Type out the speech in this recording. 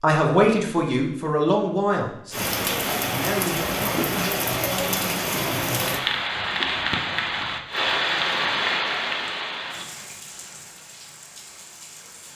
I have waited for you for a long while.